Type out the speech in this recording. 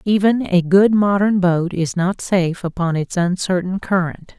Even a good modern boat is not safe upon its uncertain current.